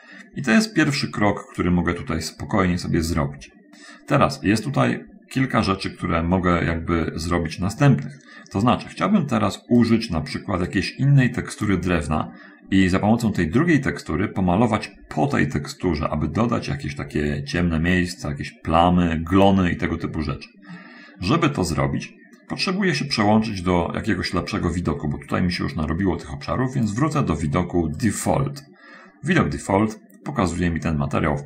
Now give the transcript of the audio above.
I to jest pierwszy krok, który mogę tutaj spokojnie sobie zrobić. Teraz jest tutaj kilka rzeczy, które mogę jakby zrobić następnych. To znaczy, chciałbym teraz użyć na przykład jakiejś innej tekstury drewna i za pomocą tej drugiej tekstury pomalować po tej teksturze, aby dodać jakieś takie ciemne miejsca, jakieś plamy, glony i tego typu rzeczy. Żeby to zrobić, potrzebuję się przełączyć do jakiegoś lepszego widoku, bo tutaj mi się już narobiło tych obszarów, więc wrócę do widoku Default. Widok Default pokazuje mi ten materiał w